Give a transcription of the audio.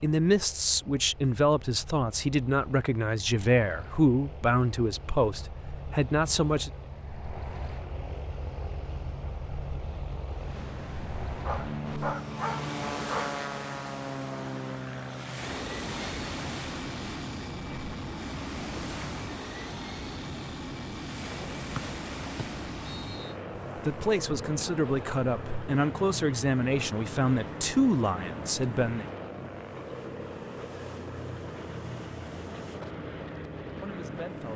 In the mists which enveloped his thoughts he did not recognize Javert, who, bound to his post, had not so much The place was considerably cut up, and on closer examination we found that 2 lions had been... One of his bedfellows